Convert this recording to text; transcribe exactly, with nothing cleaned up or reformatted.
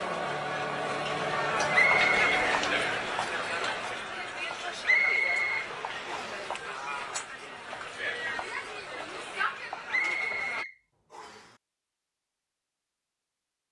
(no speech)